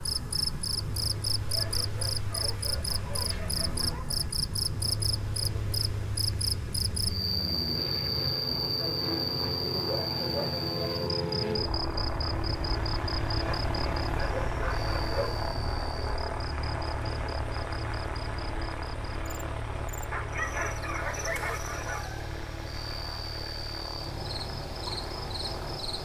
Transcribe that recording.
(no speech)